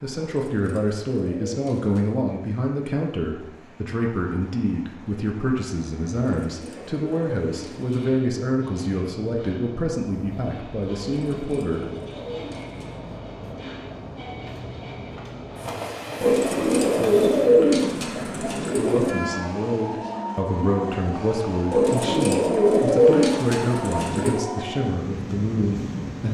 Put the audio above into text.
The central fear of our story is now going along behind the counter, the draper indeed, with your purchases in his arms, to the warehouse, where the various articles you have selected will presently be packed by the senior porter. The roughness in the road, how the road turned westward, and she, with a dark gray outline against the shimmer of the moon.